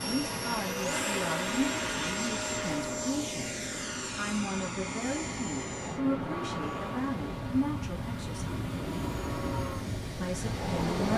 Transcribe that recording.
8 hours beyond significant patient. I'm one of the very few who appreciate the value of natural exercise. By supporting